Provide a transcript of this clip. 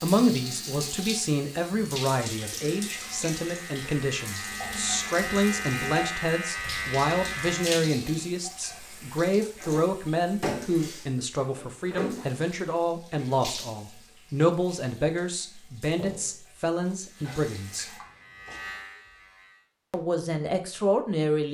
Among these was to be seen every variety of age, sentiment, and condition. Striplings and blanched heads, wild, visionary enthusiasts, grave, heroic men who, in the struggle for freedom, had ventured all and lost all. Nobles and beggars, bandits, felons, and brigands. It was an extraordinarily